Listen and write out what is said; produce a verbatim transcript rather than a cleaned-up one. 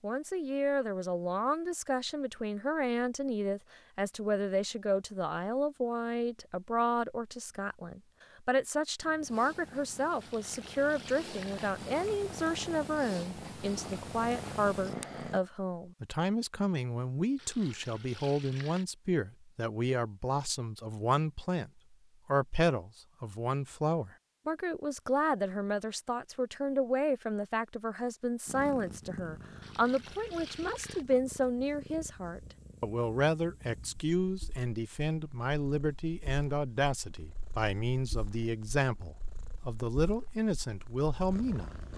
Once a year, there was a long discussion between her aunt and Edith as to whether they should go to the Isle of Wight, abroad, or to Scotland. But at such times Margaret herself was secure of drifting without any exertion of her own into the quiet harbor of home. The time is coming when we too shall behold in one spirit that we are blossoms of one plant, or petals of one flower. Margaret was glad that her mother's thoughts were turned away from the fact of her husband's silence to her on the point which must have been so near his heart. But will rather excuse and defend my liberty and audacity by means of the example of the little innocent Wilhelmina,